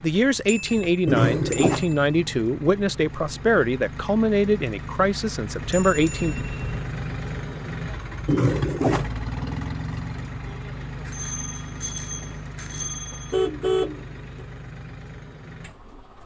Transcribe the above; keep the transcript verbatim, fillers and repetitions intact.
The years eighteen eighty-nine to eighteen ninety-two witnessed a prosperity that culminated in a crisis in September eighteen...